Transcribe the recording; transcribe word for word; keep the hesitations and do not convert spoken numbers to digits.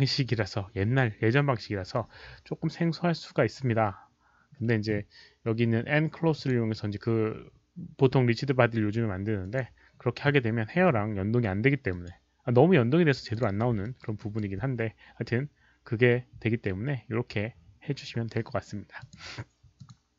식이라서 옛날 예전 방식이라서 조금 생소할 수가 있습니다. 근데 이제 여기 있는 and close를 이용해서 이제 그 보통 리치드 바디를 요즘에 만드는데 그렇게 하게 되면 헤어랑 연동이 안 되기 때문에 아, 너무 연동이 돼서 제대로 안 나오는 그런 부분이긴 한데 하여튼 그게 되기 때문에 이렇게 해주시면 될 것 같습니다.